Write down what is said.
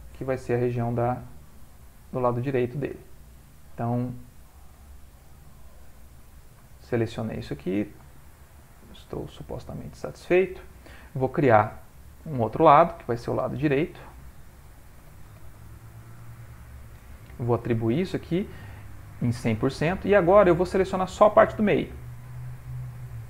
que vai ser a região do lado direito dele. Então, selecionei isso aqui, estou supostamente satisfeito. Vou criar um outro lado, que vai ser o lado direito. Vou atribuir isso aqui em 100%, e agora eu vou selecionar só a parte do meio.